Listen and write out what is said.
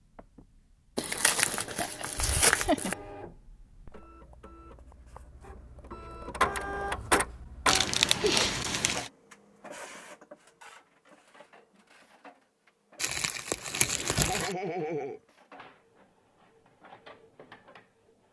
(no speech)